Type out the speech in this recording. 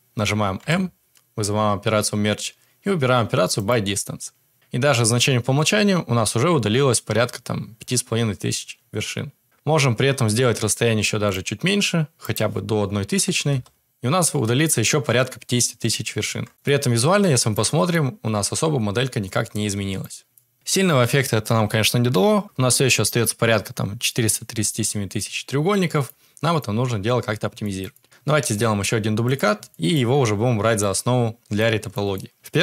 Нажимаем M, вызываем операцию Merge и выбираем операцию By Distance. И даже значение по умолчанию у нас уже удалилось порядка 5500 вершин. Можем при этом сделать расстояние еще даже чуть меньше, хотя бы до 1000, и у нас удалится еще порядка 50 000 вершин. При этом визуально, если мы посмотрим, у нас особо моделька никак не изменилась. Сильного эффекта это нам, конечно, не дало. У нас все еще остается порядка 437 000 треугольников. Нам это нужно дело как-то оптимизировать. Давайте сделаем еще один дубликат, и его уже будем брать за основу для ретопологии.